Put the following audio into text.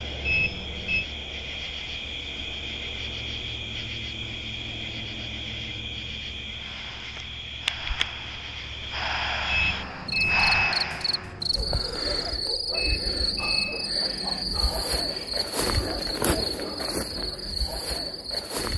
(no speech)